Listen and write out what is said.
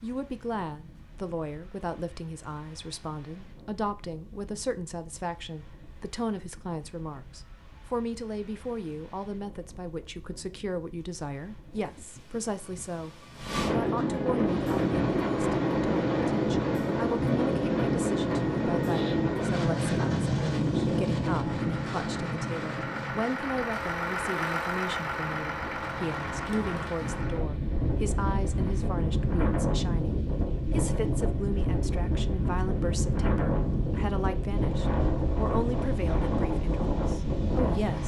"You would be glad," the lawyer, without lifting his eyes, responded, adopting, with a certain satisfaction, the tone of his client's remarks, "for me to lay before you all the methods by which you could secure what you desire?" "Yes, precisely so. But I ought to warn you that I am in the least amount of attention. I will communicate my decision to you by letter," said Alexey Alexandrovich, getting up, and he clutched at the table. "When can I reckon on receiving information from you?" he asked, moving towards the door, his eyes and his varnished boots shining. His fits of gloomy abstraction and violent bursts of temper had alike vanished, or only prevailed at brief intervals. "Oh, yes,